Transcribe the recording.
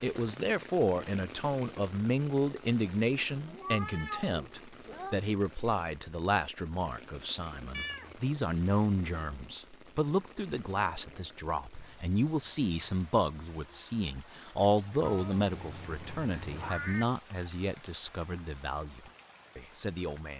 It was therefore in a tone of mingled indignation and contempt that he replied to the last remark of Simon. "These are known germs, but look through the glass at this drop, and you will see some bugs worth seeing, although the medical fraternity have not as yet discovered their value," said the old man.